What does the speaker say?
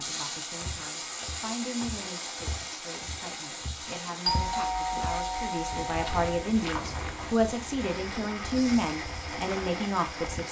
At the same time, finding it in its case great excitement, it having been attacked a few hours previously by a party of Indians, who had succeeded in killing 2 men and in making off with 6 others.